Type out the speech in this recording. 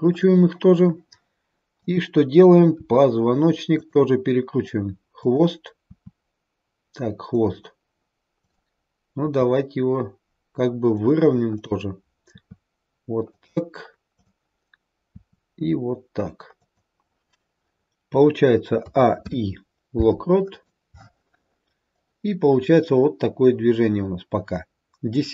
Вкручиваем их тоже. И что делаем? Позвоночник тоже перекручиваем. Хвост. Так, хвост. Ну, давайте его как бы выровняем тоже. Вот так. И вот так. Получается АИ локрот. И получается вот такое движение у нас пока.